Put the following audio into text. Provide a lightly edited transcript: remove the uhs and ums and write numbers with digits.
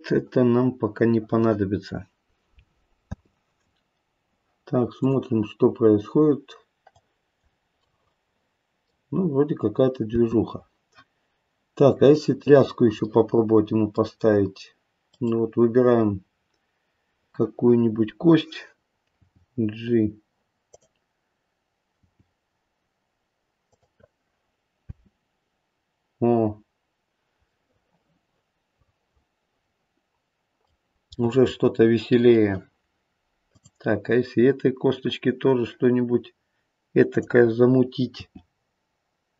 Это нам пока не понадобится. Так, смотрим, что происходит. Ну, вроде какая-то движуха. Так, а если тряску еще попробовать ему поставить? Ну вот, выбираем какую-нибудь кость. G. О. Уже что-то веселее. Так, а если этой косточки тоже что-нибудь этакое замутить?